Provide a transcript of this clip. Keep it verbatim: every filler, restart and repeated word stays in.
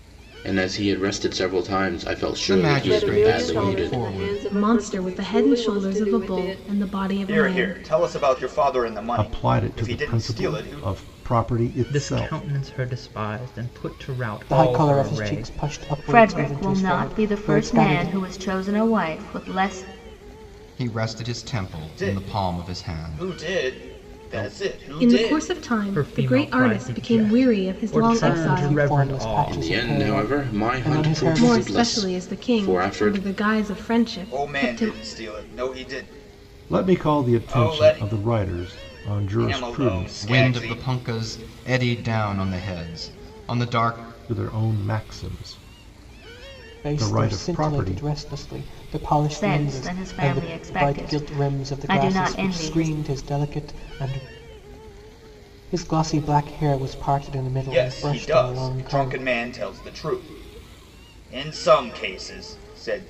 And as he had rested several times, I felt sure that he had been badly wounded. A monster with the head and shoulders of a bull and the body of a man. Here, here, tell us about your father and the money. Applied it to the principle of property itself. This countenance her despised and put to rout the high color of his cheeks pushed upwards. Frederick will not be the first man who has chosen a wife with less. He rested his temple in the palm of his hand. Who did? That's it. Who in did? the course of time, the great artist became weary of his long exile. In the end, however, my hunt proved more especially as the king, under the guise of friendship, oh man didn't steal it. No, he didn't. Let me call the attention oh, of the writers on jurisprudence. Wind of the punkas eddied down on the heads, on the dark to their own maxims. The right of property. Restlessly, the polished Sense than his family and the expected. Bright gilt rims of the glasses which screened his delicate and his glossy black hair was parted in the middle yes, and brushed he does. on a long curve. The drunken man tells the truth. In some cases, said